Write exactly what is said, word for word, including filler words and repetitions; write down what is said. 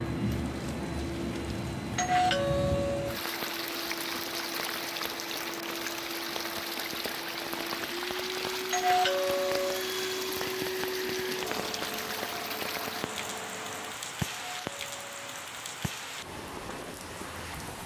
(no speech)